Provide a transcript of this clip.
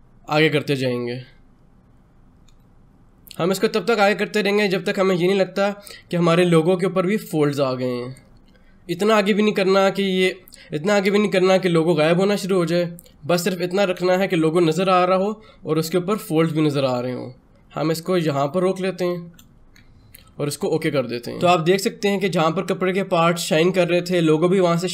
आगे करते जाएंगे। हम इसको तब तक आगे करते रहेंगे जब तक हमें ये नहीं लगता कि हमारे लोगों के ऊपर भी फोल्ड्स आ गए हैं। इतना आगे भी नहीं करना कि लोगो गायब होना शुरू हो जाए, बस सिर्फ इतना रखना है कि लोगो नज़र आ रहा हो और उसके ऊपर फोल्ड्स भी नज़र आ रहे हों। हम इसको यहाँ पर रोक लेते हैं और इसको ओके कर देते हैं। तो आप देख सकते हैं कि जहाँ पर कपड़े के पार्ट्स शाइन कर रहे थे, लोगो भी वहाँ से